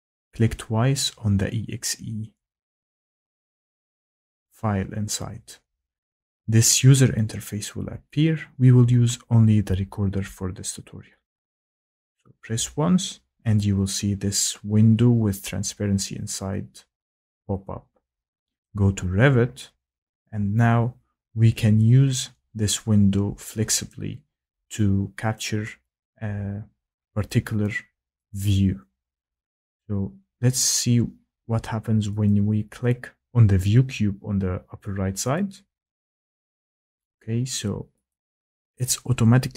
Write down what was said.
Click twice on the exe file inside. This user interface will appear. We will use only the recorder for this tutorial. So press once and you will see this window with transparency inside pop up. Go to Revit, and now we can use this window flexibly to capture a particular view. So let's see what happens when we click on the view cube on the upper right side. Okay, so it's automatically